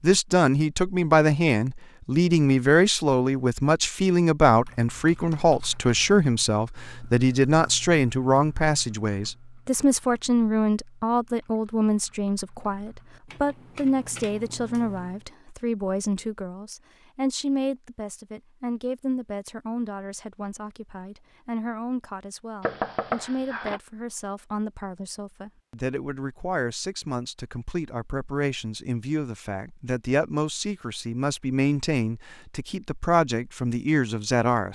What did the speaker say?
This done, he took me by the hand, leading me very slowly with much feeling about and frequent halts to assure himself that he did not stray into wrong passageways. This misfortune ruined all the old woman's dreams of quiet, but the next day the children arrived, 3 boys and 2 girls, and she made the best of it, and gave them the beds her own daughters had once occupied, and her own cot as well, and she made a bed for herself on the parlor sofa. That it would require 6 months to complete our preparations in view of the fact that the utmost secrecy must be maintained to keep the project from the ears of Zadaras.